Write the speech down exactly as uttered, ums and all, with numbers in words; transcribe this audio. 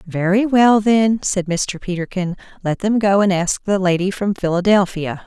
"Very well, then," said Mister Peterkin. "Let them go and ask the lady from Philadelphia."